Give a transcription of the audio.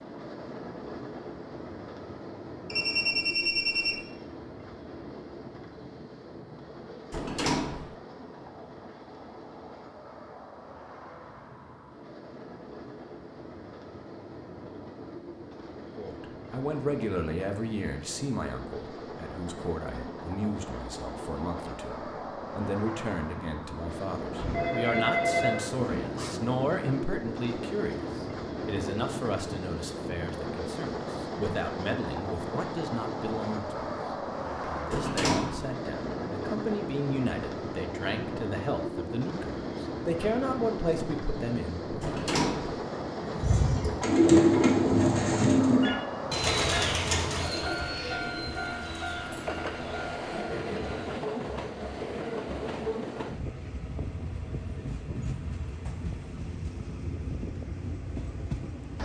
I went regularly every year to see my uncle, at whose court I amused myself for a month or two, and then returned again to my father's. We are not censorious, nor impertinently curious. It is enough for us to notice affairs that concern us, without meddling with what does not belong to us. This they all sat down, and the company being united, they drank to the health of the newcomers. They care not what place we put them in.